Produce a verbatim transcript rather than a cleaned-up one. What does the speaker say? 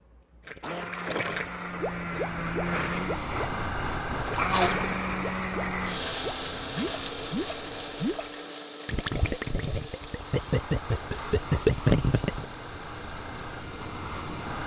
(no speech)